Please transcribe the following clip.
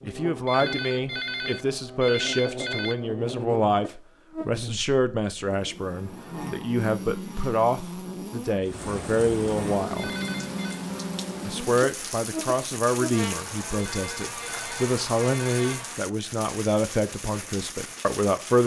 If you have lied to me, if this is but a shift to win your miserable life, rest assured, Master Ashburn, that you have but put off the day for a very little while. I swear it by the cross of our Redeemer, he protested, with a solemnity that was not without effect upon Crispin. Without further